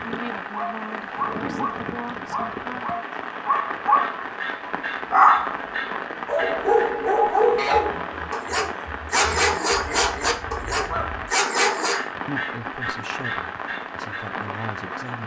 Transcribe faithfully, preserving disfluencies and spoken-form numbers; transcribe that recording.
You made a wall now. Looks like the blocks in front. Not with press a shovel, as he got the walls examined.